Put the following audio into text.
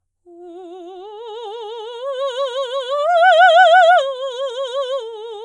(no speech)